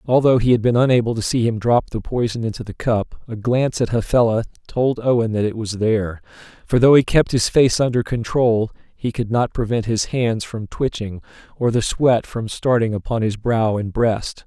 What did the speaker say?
Although he had been unable to see him drop the poison into the cup, a glance at Hafela told Owen that it was there. For though he kept his face under control, he could not prevent his hands from twitching, or the sweat from starting upon his brow and breast.